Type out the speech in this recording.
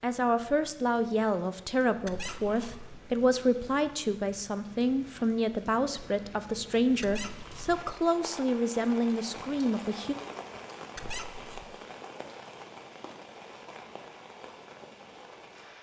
As our first loud yell of terror broke forth, it was replied to by something from near the bowsprit of the stranger, so closely resembling the scream of a human.